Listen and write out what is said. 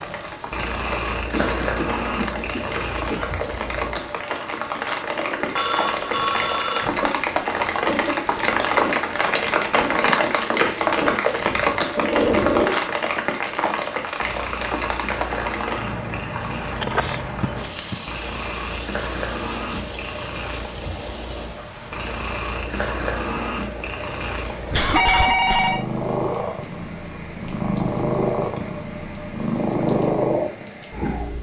(no speech)